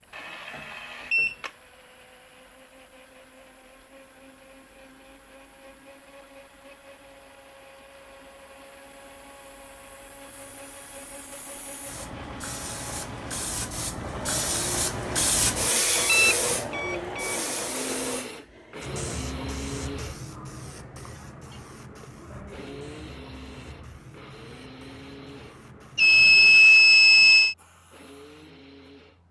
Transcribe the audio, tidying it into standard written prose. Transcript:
(no speech)